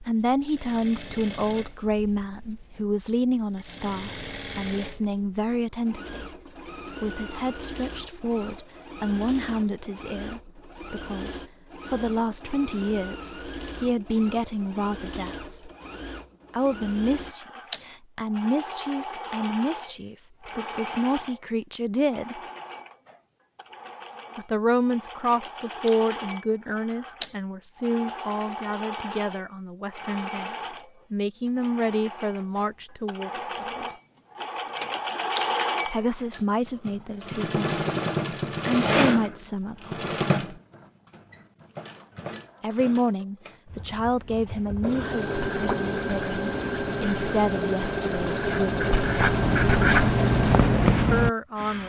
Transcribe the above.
And then he turned to an old grey man who was leaning on a staff and listening very attentively, with his head stretched forward and one hand at his ear, because for the last 20 years he had been getting rather deaf. Oh, the mischief and mischief and mischief that this naughty creature did! But the Romans crossed the ford in good earnest, and were soon all gathered together on the western bank, making them ready for the march to Wolfsburg. Pegasus might have made those few things, and so might some others. Every morning the child gave him a new hope to put in his bosom, instead of yesterday's wood. And spur onward